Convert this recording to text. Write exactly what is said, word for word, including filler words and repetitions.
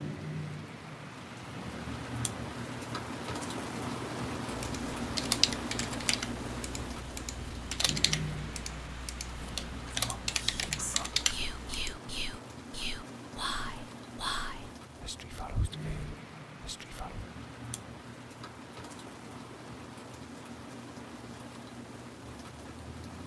(no speech)